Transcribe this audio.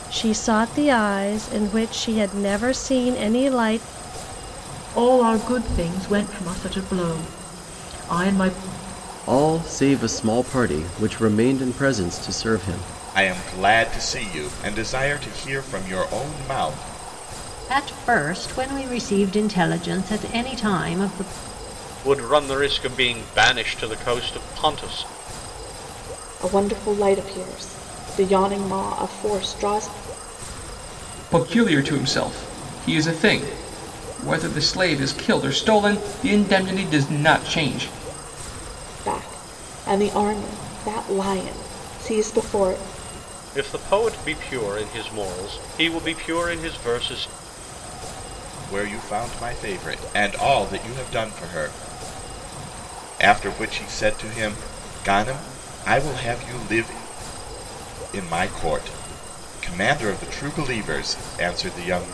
She sought the eyes in which she had never seen any light. All our good things went from us at a blow. I and my... All save a small party which remained in presence to serve him. I am glad to see you, and desire to hear from your own mouth. At first, when we received intelligence at any time of the... would run the risk of being banished to the coast of Pontus. A wonderful light appears. The yawning maw of force draws... Peculiar to himself. He is a thing. Whether the slave is killed or stolen, the indemnity does not change. Back, and the armor, that lion, seized before it. If the poet be pure in his morals, he will be pure in his verses. Where you found my favorite, and all that you have done for her. After which he said to him, Ganem, I will have you live in my court. Commander of the true believers, answered the young